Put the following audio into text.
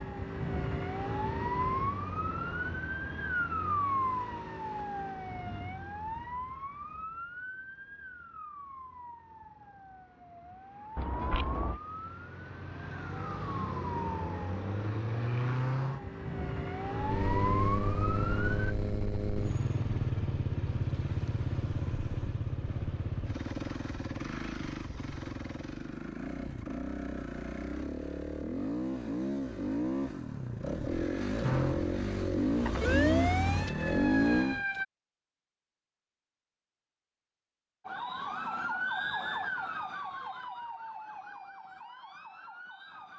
(no speech)